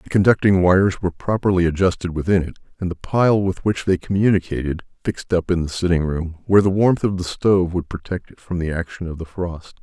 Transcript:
The conducting wires were properly adjusted within it, and the pile with which they communicated fixed up in the sitting room, where the warmth of the stove would protect it from the action of the frost.